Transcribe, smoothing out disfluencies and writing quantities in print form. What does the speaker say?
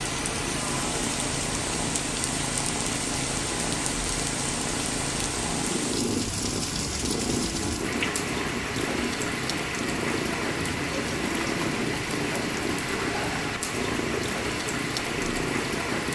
(no speech)